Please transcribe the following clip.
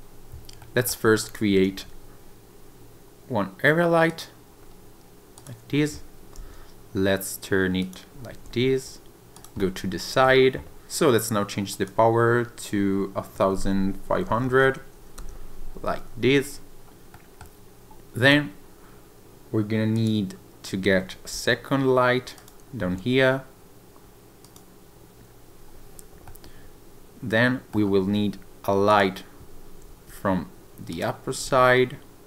Let's first create one area light like this. Let's turn it like this. Go to the side. So let's now change the power to 1500 like this. Then we're gonna need to get a second light down here. Then we will need a light from the upper side